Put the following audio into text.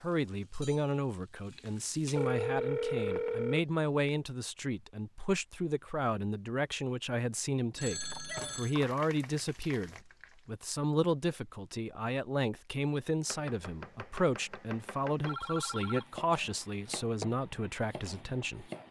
Hurriedly putting on an overcoat and seizing my hat and cane, I made my way into the street and pushed through the crowd in the direction which I had seen him take, for he had already disappeared. With some little difficulty, I at length came within sight of him, approached, and followed him closely yet cautiously so as not to attract his attention.